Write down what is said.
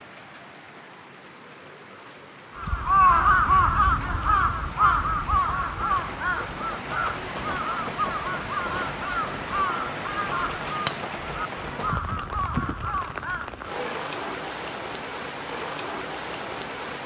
(no speech)